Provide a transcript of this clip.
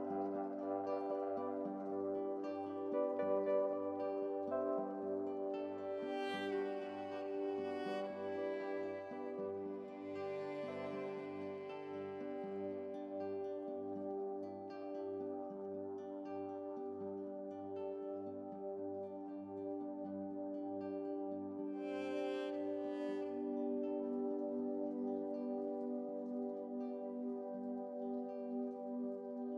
(no speech)